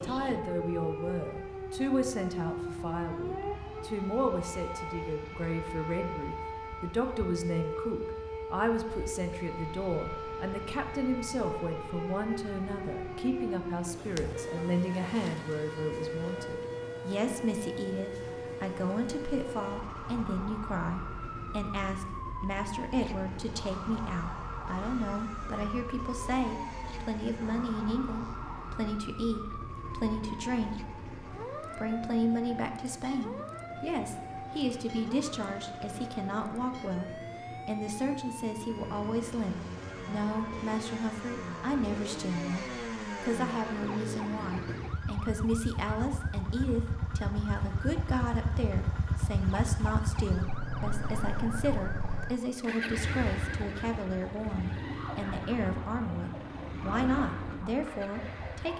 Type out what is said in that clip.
Tired though we all were, 2 were sent out for firewood, 2 more were set to dig a grave for Redruth. The doctor was named Cook, I was put sentry at the door, and the captain himself went from one to another, keeping up our spirits and lending a hand wherever it was wanted. Yes, Missy Edith, I go into pitfall, and then you cry, and ask Master Edward to take me out. I don't know, but I hear people say plenty of money in England, plenty to eat, plenty to drink. Bring plenty of money back to Spain. Yes, he is to be discharged as he cannot walk well, and the surgeon says he will always limp. No, Master Humphrey, I never still limp, because I have no reason why, and because Missy Alice and Edith tell me how the good God up there say must not steal, as I consider is a sort of disgrace to a cavalier born, and the heir of Arnwood. Why not? Therefore, take